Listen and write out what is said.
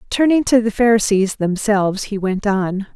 Turning to the Pharisees themselves, he went on,